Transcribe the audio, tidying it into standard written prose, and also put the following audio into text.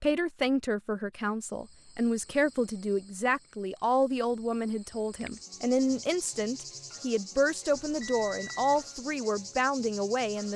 Peter thanked her for her counsel, and was careful to do exactly all the old woman had told him, and in an instant he had burst open the door, and all three were bounding away in the